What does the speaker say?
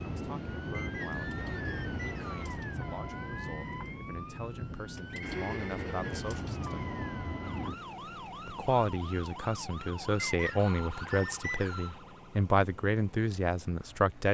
I was talking to Bert a while ago, and he claims that it's a logical result if an intelligent person thinks long enough about the social system. The quality he was accustomed to associate only with the dread stupidity, and by the great enthusiasm that struck dead